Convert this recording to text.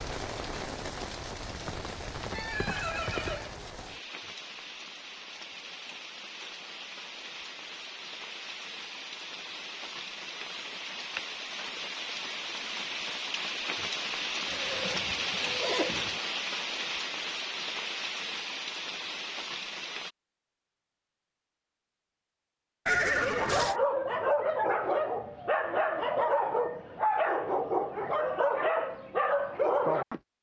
(no speech)